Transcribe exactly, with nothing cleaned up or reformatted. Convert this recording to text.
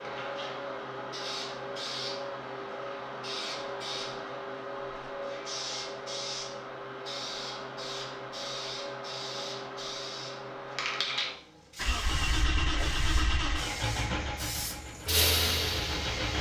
(no speech)